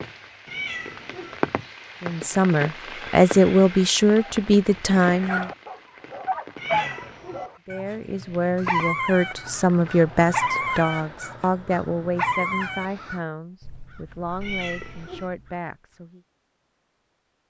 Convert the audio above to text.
in summer, as it will be sure to be the time there is where you will hurt some of your best dogs. A dog that will weigh 75 pounds with long legs and short back so he